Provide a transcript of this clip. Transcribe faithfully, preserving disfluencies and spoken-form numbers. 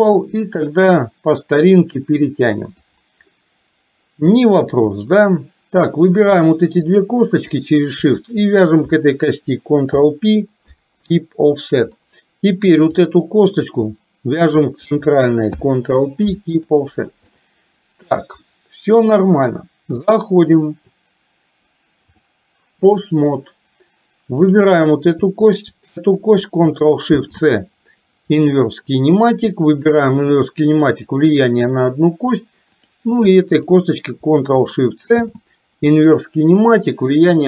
И тогда по старинке перетянем. Не вопрос, да? Так, выбираем вот эти две косточки через Shift и вяжем к этой кости контрол-P, Keep Offset. Теперь вот эту косточку вяжем к центральной контрол-P, Keep Offset. Так, все нормально. Заходим в Post Mode. Выбираем вот эту кость, эту кость контрол-Shift-C. Inverse Kinematic. Выбираем Inverse Kinematic, влияние на одну кость. Ну и этой косточки контрол-Shift-C. Inverse Kinematic, влияние